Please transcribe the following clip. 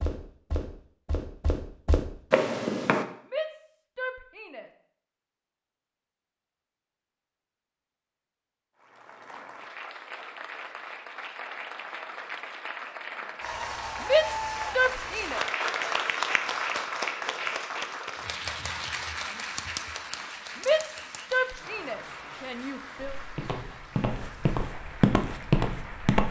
Mr. Penis. Mr. Penis. Mr. Penis, can you fill...